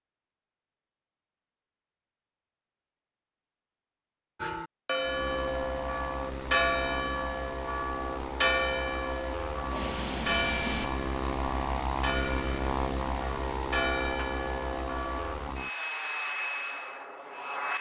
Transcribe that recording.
(no speech)